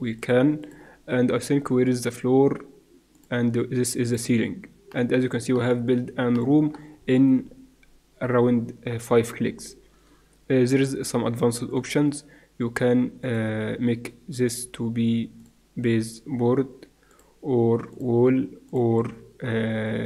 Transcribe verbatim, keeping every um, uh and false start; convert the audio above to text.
we can, and I think where is the floor, and this is the ceiling. And as you can see, we have built a room in around uh, five clicks. Uh, there is some advanced options. You can uh, make this to be baseboard or wall or uh,